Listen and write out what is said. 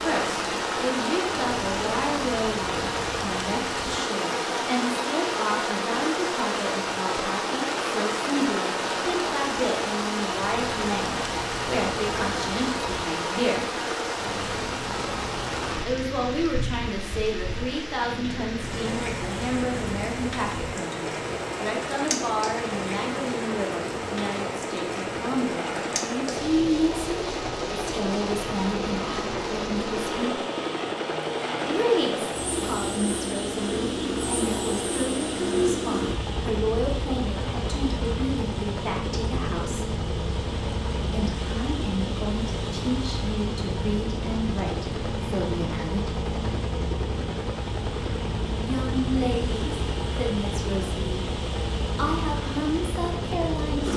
First, if you've got a wide range next to share and still are about to cover it while packing so simply, think like this in the right length. There's precaution behind here. It was while we were trying to save the 3,000-ton steamer at the Hamburg American Packet Company, wrecked on a bar in the Magdalene River, United States of Colombia. Are you seeing Nixon? The story was found in history. Grace! Called Miss Rosalie, and it was perfectly respond. Her loyal playmate had turned obediently back to the house. And I am going to teach you to read and write, Sylvia added. Young ladies, said Miss Rosalie, I have come to South Carolina